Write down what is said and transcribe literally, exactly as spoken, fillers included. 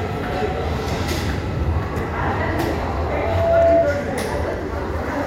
(no speech)